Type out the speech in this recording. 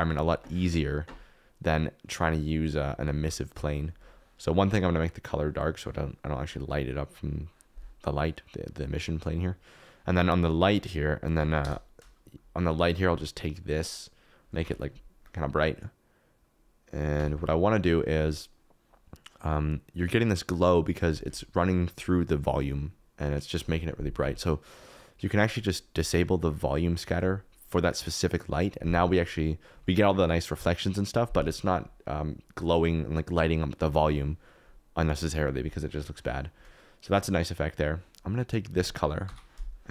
a lot easier than trying to use an emissive plane. So one thing, I'm going to make the color dark so I don't actually light it up from the light, the emission plane here. And then on the light here, and then on the light here, I'll just take this, make it like kind of bright. And what I want to do is, you're getting this glow because it's running through the volume and it's just making it really bright. So you can actually just disable the volume scatter for that specific light, and now we get all the nice reflections and stuff, but it's not glowing and like lighting up the volume unnecessarily because it just looks bad. So that's a nice effect there. I'm gonna take this color